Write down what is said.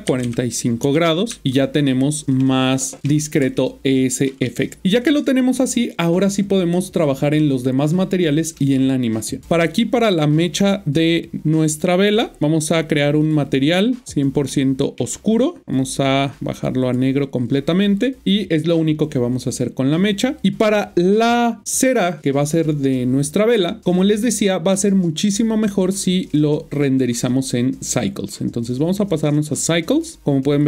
45 grados y ya tenemos más discreto ese efecto. Y ya que lo tenemos así, ahora sí podemos trabajar en los demás materiales y en la animación. Para aquí, para la mecha de nuestra vela, vamos a crear un material 100% oscuro. Vamos a bajarlo a negro completamente y es lo único que vamos a hacer con la mecha. Y para la cera que va a ser de nuestra vela, como les decía, va a ser muchísimo mejor si lo renderizamos en Cycles. Entonces vamos a pasarnos a Cycles. Como pueden ver,